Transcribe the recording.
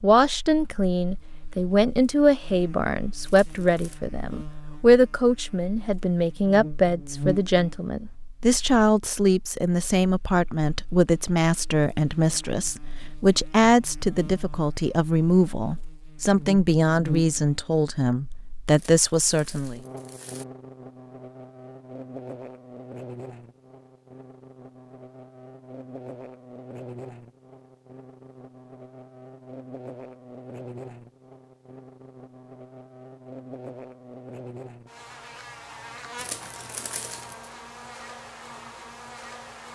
Washed and clean, they went into a hay barn swept ready for them, where the coachman had been making up beds for the gentlemen. This child sleeps in the same apartment with its master and mistress, which adds to the difficulty of removal. Something beyond reason told him that this was certainly.